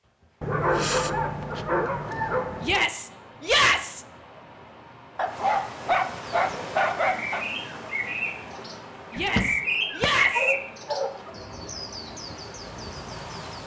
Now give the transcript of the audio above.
Yes! Yes! Yes! Yes!